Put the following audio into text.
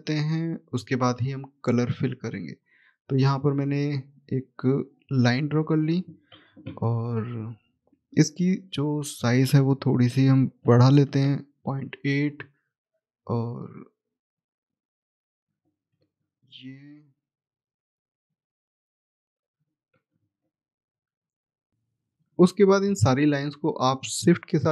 करते हैं, उसके बाद ही हम कलर फिल करेंगे। तो यहाँ पर मैंने एक लाइन ड्रॉ कर ली और इसकी जो साइज़ है वो थोड़ी सी हम बढ़ा लेते हैं 0.8 और ये उसके बाद इन सारी लाइंस को आप शिफ्ट के साथ